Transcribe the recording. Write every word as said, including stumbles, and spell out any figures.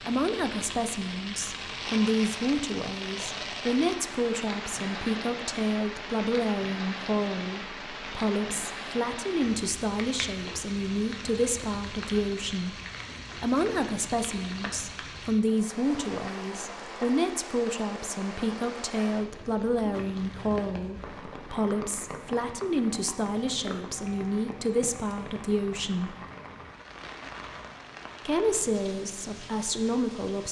Among other specimens from these waterways were net pool traps and peacock-tailed blubberarian coral, polyps flattened into stylish shapes and unique to this part of the ocean. Among other specimens from these waterways were net pool traps and peacock-tailed blubberarian coral, polyps flattened into stylish shapes and unique to this part of the ocean. Can a series of astronomical observations